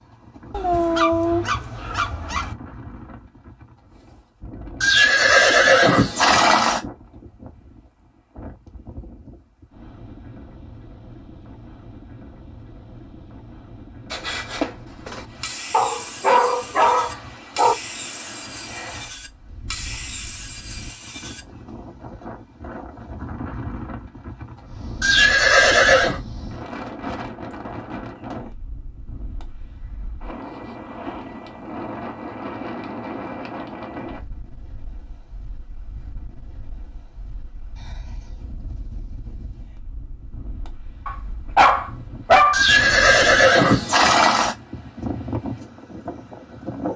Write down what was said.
Hello.